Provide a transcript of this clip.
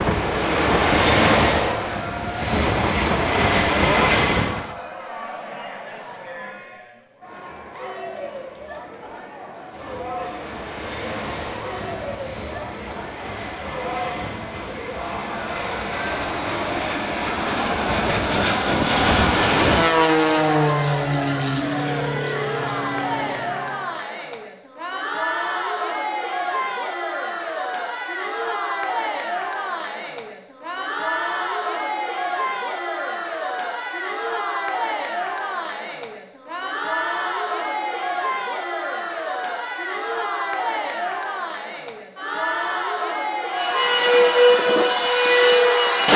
(no speech)